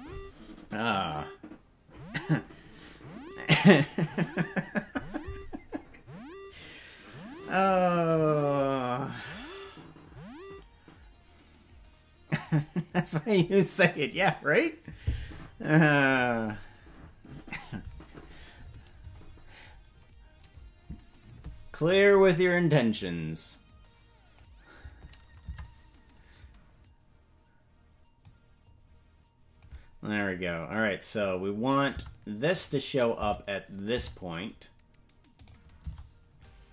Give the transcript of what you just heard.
That's why you say it, yeah, right? Clear with your intentions. There we go. Alright, so we want this to show up at this point.